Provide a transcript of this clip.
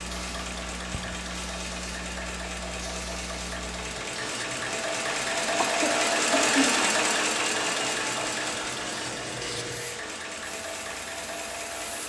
(no speech)